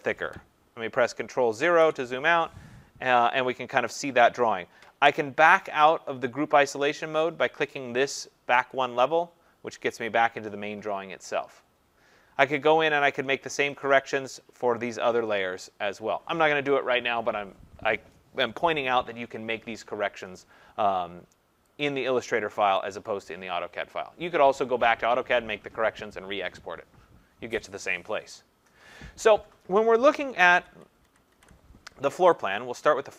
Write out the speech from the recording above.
thicker. Let me press Control-0 to zoom out, and we can kind of see that drawing. I can back out of the group isolation mode by clicking this back one level, which gets me back into the main drawing itself. I could go in and I could make the same corrections for these other layers as well. I'm not going to do it right now, but I am pointing out that you can make these corrections in the Illustrator file as opposed to in the AutoCAD file. You could also go back to AutoCAD, make the corrections, and re-export it. You get to the same place. So when we're looking at the floor plan, we'll start with the